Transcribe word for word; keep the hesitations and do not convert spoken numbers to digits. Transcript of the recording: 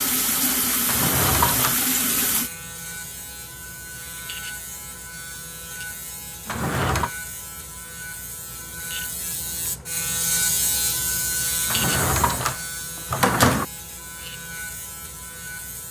(no speech)